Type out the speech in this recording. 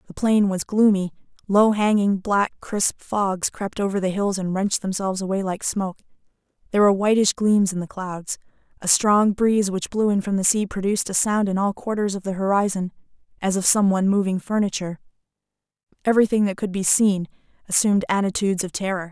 The plain was gloomy. Low-hanging, black, crisp fogs crept over the hills and wrenched themselves away like smoke. There were whitish gleams in the clouds. A strong breeze which blew in from the sea produced a sound in all quarters of the horizon, as of someone moving furniture. Everything that could be seen assumed attitudes of terror.